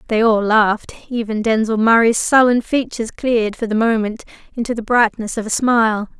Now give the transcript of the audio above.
They all laughed. Even Denzil Murray's sullen features cleared for the moment into the brightness of a smile.